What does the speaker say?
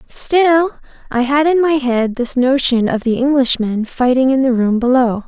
Still, I had in my head this notion of the Englishman fighting in the room below.